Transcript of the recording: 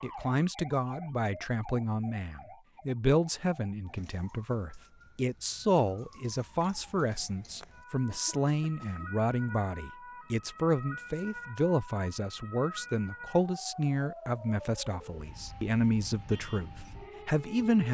It climbs to God by trampling on man. It builds heaven in contempt of earth. Its soul is a phosphorescence from the slain and rotting body. Its fervent faith vilifies us worse than the coldest sneer of Mephistopheles. The enemies of the truth have even